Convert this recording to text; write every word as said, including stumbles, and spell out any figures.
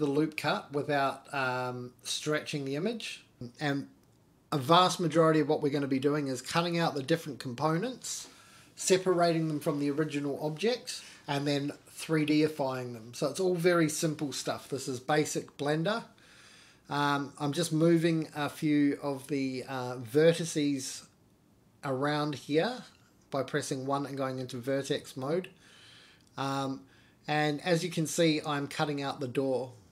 the loop cut without um, stretching the image. And a vast majority of what we're going to be doing is cutting out the different components, separating them from the original objects, and then three D-ifying them. So it's all very simple stuff. This is basic Blender. Um, I'm just moving a few of the uh, vertices around here by pressing one and going into vertex mode. Um, and as you can see, I'm cutting out the door.